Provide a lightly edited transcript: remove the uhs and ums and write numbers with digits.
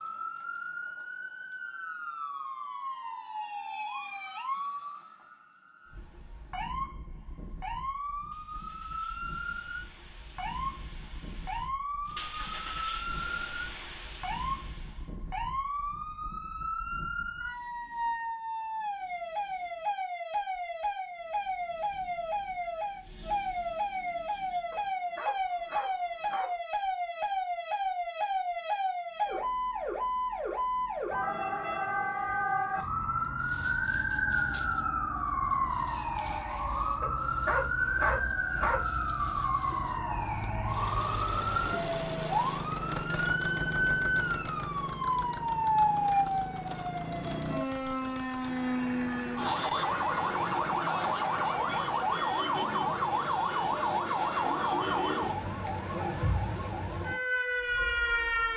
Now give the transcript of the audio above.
(no speech)